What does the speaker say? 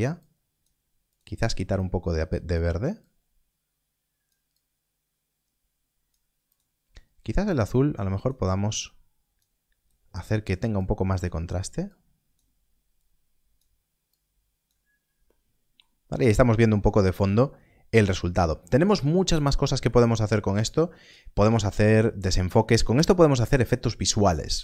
Quizás quitar un poco de verde. Quizás el azul a lo mejor podamos hacer que tenga un poco más de contraste. Vale, y estamos viendo un poco de fondo el resultado. Tenemos muchas más cosas que podemos hacer con esto. Podemos hacer desenfoques. Con esto podemos hacer efectos visuales.